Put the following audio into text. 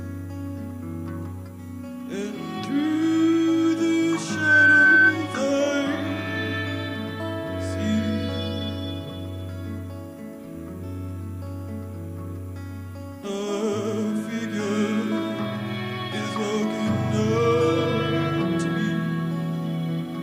(no speech)